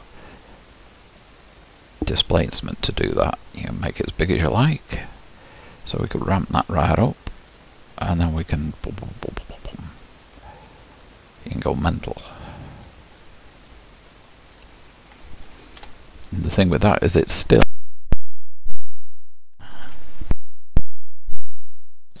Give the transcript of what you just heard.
displacement to do that. You can make it as big as you like. So we could ramp that right up, and then we can you can go mental. And the thing with that is it's still